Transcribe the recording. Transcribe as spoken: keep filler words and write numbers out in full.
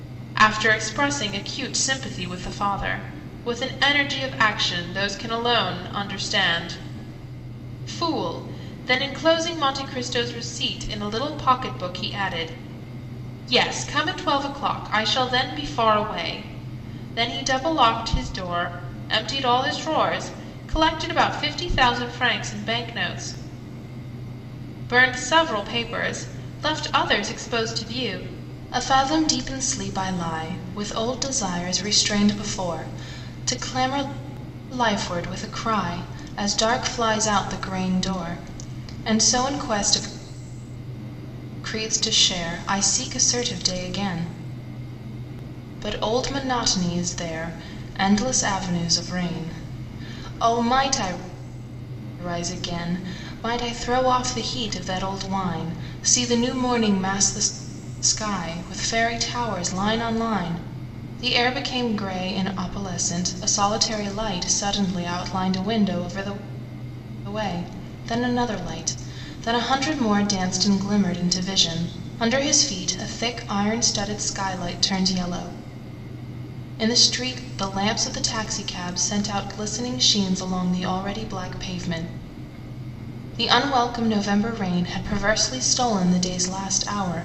after expressing acute sympathy with the father, with an energy of action those can alone understand. Fool! Then enclosing Monte Cristo's receipt in a little pocket-book, he added, "Yes, come at twelve o'clock. I shall then be far away." Then he double-locked his door, emptied all his drawers, collected about fifty thousand francs in banknotes, burned several papers, left others exposed to view. A fathom deep in sleep I lie, with old desires restrained before, to clamor lifeward with a cry, as dark flies out the greying door. And so in quest of creeds to share, I seek assertive day again. But old monotony is there, endless avenues of rain. Oh, might I rise again, might I throw off the heat of that old wine, see the new morning mask the sky, with fairy towers line on line. The air became grey and opalescent, a solitary light suddenly outlined a window over the way, then another light, then a hundred more danced and glimmered into vision. Under his feet a thick iron-studded skylight turned yellow. In the street the lamps of the taxicabs sent out glistening sheens along the already black pavement. The unwelcome November rain had perversely stolen the day's last hour,